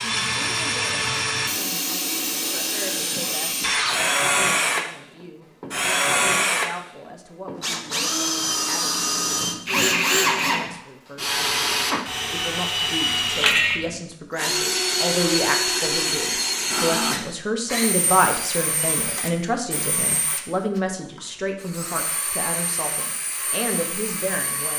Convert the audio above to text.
Doubtful as to what would be we will not take the essence for granted, although we act for his good. Collection was her saying goodbye to Sir Nathaniel, and entrusting to him loving messages straight from her heart to Adam Salter, and of his bearing when,